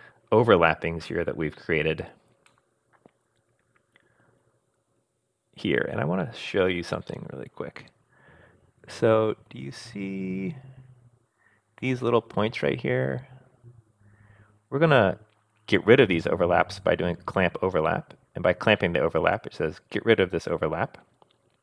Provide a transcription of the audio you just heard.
overlappings here that we've created here. And I want to show you something really quick. So do you see these little points right here? We're going to get rid of these overlaps by doing clamp overlap. And by clamping the overlap, it says get rid of this overlap.